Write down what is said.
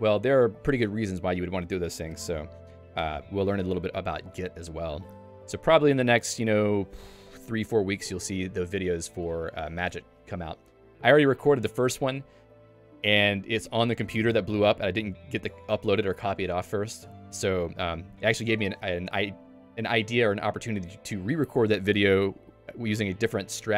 Well, there are pretty good reasons why you would want to do those things. So we'll learn a little bit about Git as well. So probably in the next, 3-4 weeks, you'll see the videos for Magic come out. I already recorded the first one, and it's on the computer that blew up. I didn't get to upload it or copy it off first. So it actually gave me an idea or an opportunity to re-record that video using a different strategy.